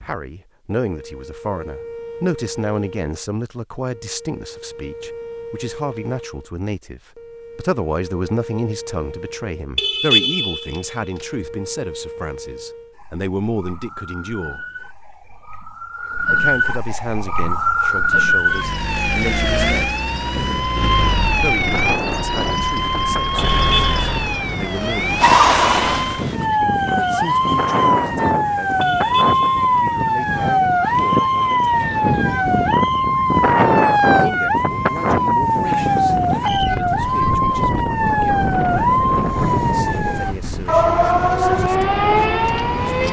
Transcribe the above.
Harry, knowing that he was a foreigner, noticed now and again some little acquired distinctness of speech, which is hardly natural to a native. But otherwise there was nothing in his tongue to betray him. Very evil things had in truth been said of Sir Francis, and they were more than Dick could endure. The Count put up his hands again, shrugged his shoulders, and then shook his head. Very evil things had in truth been said of Sir Francis, and they were more than seemed to be enjoying his dinner without any influence, either of Lady Helena or of her mentors. Became therefore gradually more gracious, to little speech which has been given. He could not see that any assertion was such as